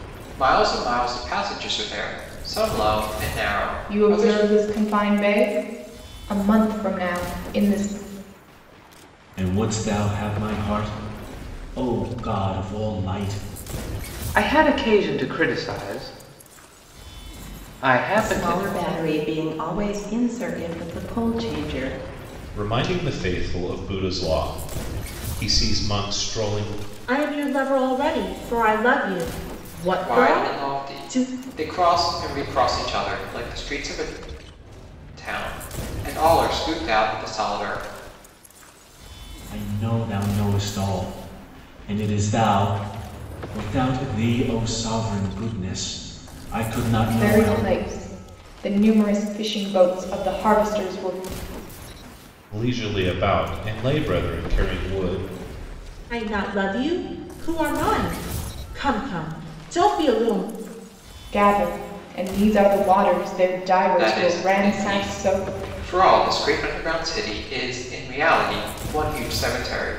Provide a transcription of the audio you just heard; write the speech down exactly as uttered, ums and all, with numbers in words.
Miles and miles of passages are there, some low and narrow. You observe this confined bay? A month from now, in this... And wouldst thou have my heart, O God of all light? I had occasion to criticize. I happen to... Smaller battery being always in circuit with the pole changer. Reminding the faithful of Buddha's law. He sees monks strolling... I am your lover already, for I love you. What wide and lofty. To... They cross and recross each other like the streets of a town, and all are scooped out of the solid earth. I know thou knowest all, and it is thou. Without thee, O sovereign goodness, I could not know Very how... place. The numerous fishing boats of the harvesters were leisurely about, and lay brethren carrying wood. I not love you? Who are mine? Come, come, don't be a little... Gather, and these are the waters their divers will ransack so... For all, this great underground city is, in reality, one huge cemetery.